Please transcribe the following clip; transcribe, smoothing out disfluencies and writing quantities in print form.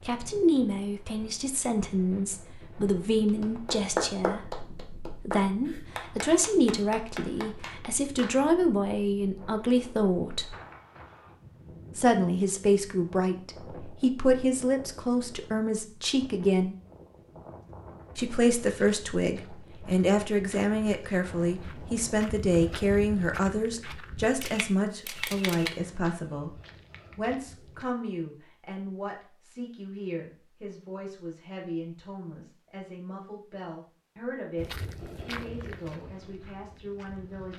Captain Nemo finished his sentence with a vehement gesture. Then, addressing me directly, as if to drive away an ugly thought. Suddenly his face grew bright. He put his lips close to Irma's cheek again. She placed the first twig, and after examining it carefully, he spent the day carrying her others just as much alike as possible. "Whence come you, and what seek you here?" His voice was heavy and toneless as a muffled bell. "I heard of it 2 days ago as we passed through one of the village